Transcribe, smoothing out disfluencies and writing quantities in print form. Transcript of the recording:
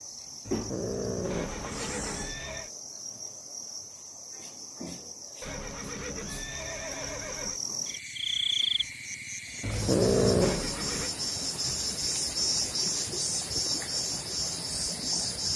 (no speech)